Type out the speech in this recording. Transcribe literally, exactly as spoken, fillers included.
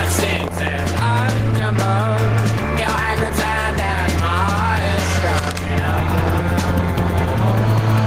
(no speech)